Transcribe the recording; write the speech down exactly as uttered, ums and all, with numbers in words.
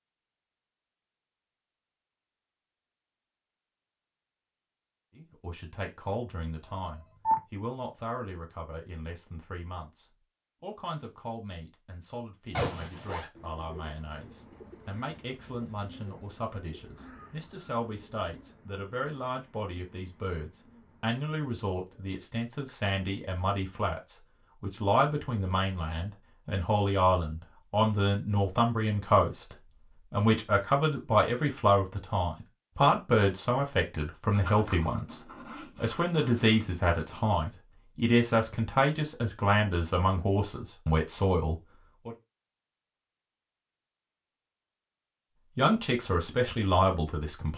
Or should take cold during the time. He will not thoroughly recover in less than three months. All kinds of cold meat and solid fish may be dressed a la mayonnaise, and make excellent luncheon or supper dishes. Mister Selby states that a very large body of these birds annually resort to the extensive sandy and muddy flats which lie between the mainland and Holy Island on the Northumbrian coast, and which are covered by every flow of the tide. Part birds so affected from the healthy ones, as when the disease is at its height, it is as contagious as glanders among horses, wet soil. Or young chicks are especially liable to this complaint.